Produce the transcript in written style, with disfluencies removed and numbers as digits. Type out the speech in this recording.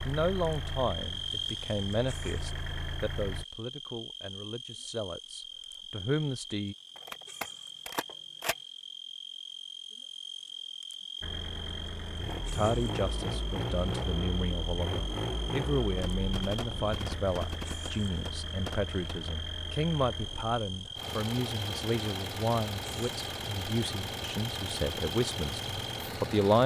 In no long time it became manifest that those political and religious zealots to whom this deed tardy justice was done to the memory of Oliver. Everywhere men magnified his valour, genius and patriotism. King might be pardoned for amusing his leisure with wine, wit and beauty, Shinsu sat at Westminster, but the alliance